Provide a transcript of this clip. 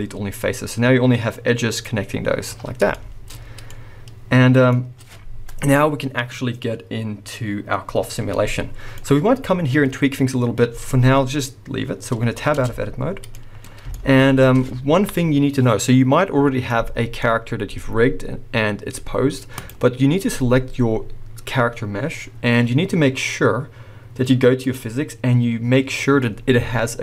delete only faces. So now you only have edges connecting those like that. And now we can actually get into our cloth simulation. So we might come in here and tweak things a little bit. For now, just leave it. So we're going to tab out of edit mode. And one thing you need to know, so you might already have a character that you've rigged and it's posed, but you need to select your character mesh and you need to make sure that you go to your physics and you make sure that it has